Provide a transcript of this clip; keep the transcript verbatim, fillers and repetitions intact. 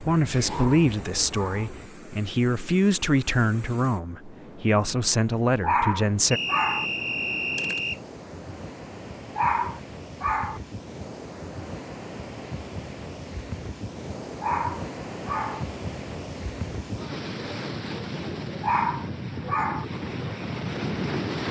Boniface believed this story, and he refused to return to Rome. He also sent a letter to Genseric.